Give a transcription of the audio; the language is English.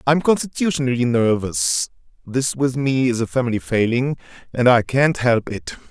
I'm constitutionally nervous. This with me is a family failing, and I can't help it.